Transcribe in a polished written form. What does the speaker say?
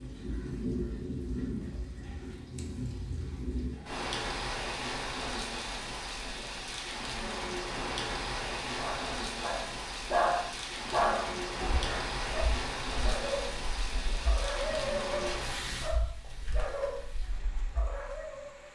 (no speech)